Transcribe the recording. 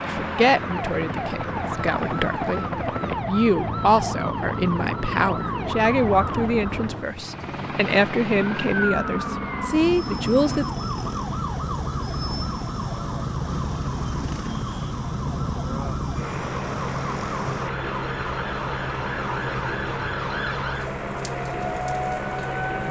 "Forget," retorted the King, scowling darkly. "You, also, are in my power." Shaggy walked through the entrance first, and after him came the others. "See, the jewels that